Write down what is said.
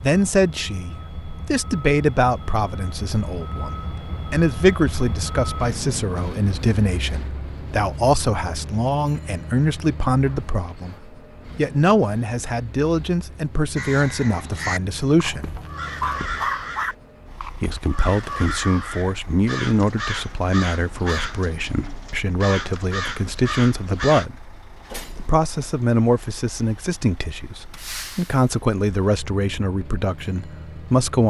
Then said she, "This debate about providence is an old one, and is vigorously discussed by Cicero in his Divination. Thou also hast long and earnestly pondered the problem, yet no one has had diligence and perseverance enough to find a solution." He is compelled to consume force merely in order to supply matter for respiration, relatively of the constituents of the blood, the process of metamorphosis in existing tissues, and consequently the restoration or reproduction must go